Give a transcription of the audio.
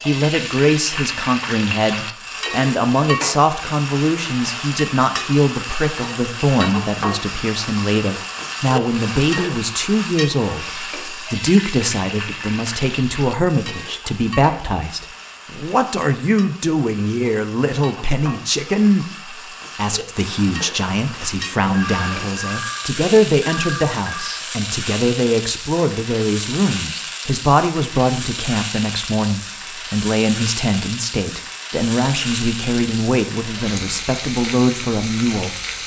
He let it grace his conquering head, and among its soft convolutions he did not feel the prick of the thorn that was to pierce him later. Now when the baby was 2 years old, the Duke decided that they must take him to a hermitage to be baptized. "What are you doing here, little penny chicken?" asked the huge giant as he frowned down at Jose. Together they entered the house, and together they explored the various rooms. His body was brought into camp the next morning, and lay in his tent in state. Then rations we carried in weight would have been a respectable load for a mule,